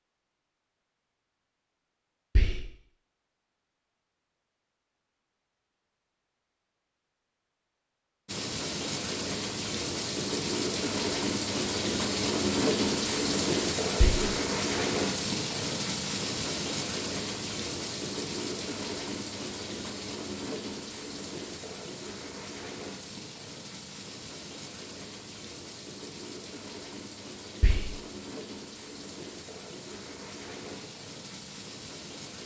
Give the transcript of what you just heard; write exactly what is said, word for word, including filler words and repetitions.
P